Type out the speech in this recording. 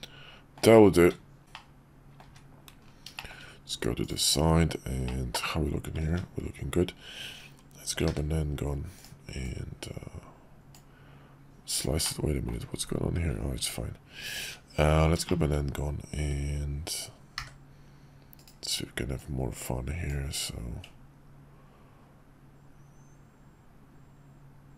That will do. Let's go to the side, and how are we looking here? We're looking good. Let's grab an end gun and slice it. Wait a minute, what's going on here? Oh, it's fine. Let's grab an end gun and see if we can have more fun here. So